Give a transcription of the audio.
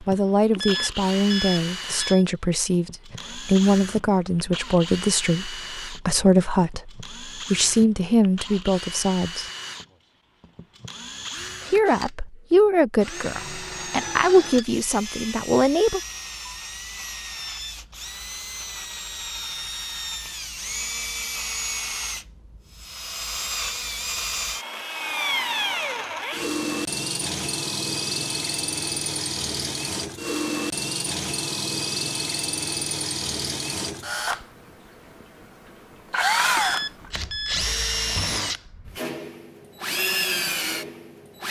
By the light of the expiring day, the stranger perceived, in one of the gardens which bordered the street, a sort of hut, which seemed to him to be built of sods. "Cheer up, you are a good girl, and I will give you something that will enable..."